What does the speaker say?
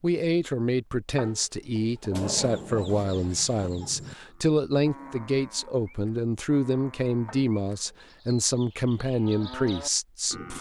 We ate or made pretence to eat, and sat for a while in silence, till at length the gates opened, and through them came Demas and some companion priests,